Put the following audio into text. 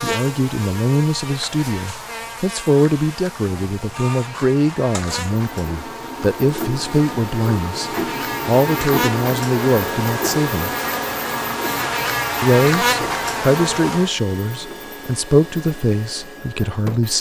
He argued in the loneliness of his studio, henceforward to be decorated with a film of gray gauze in one corner, that if his fate were blindness, all the terrible knowledge in the world could not save him. He rose, tried to straighten his shoulders, and spoke to the face he could hardly see.